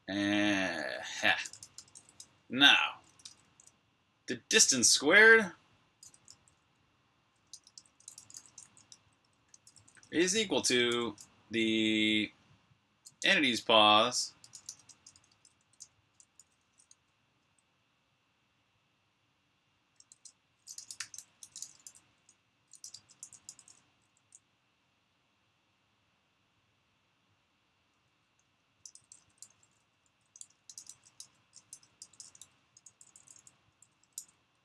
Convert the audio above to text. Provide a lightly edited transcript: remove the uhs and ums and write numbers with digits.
Now, the distance squared is equal to the entity's pos